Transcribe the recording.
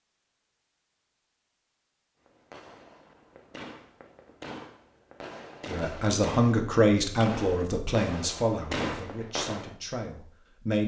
As the hunger-crazed outlaw of the plains followed the rich-scented trail, made